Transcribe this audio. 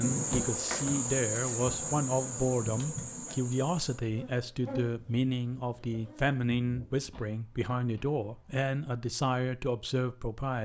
He could see there was one of boredom, curiosity as to the meaning of the feminine whispering behind the door, and a desire to observe propriety.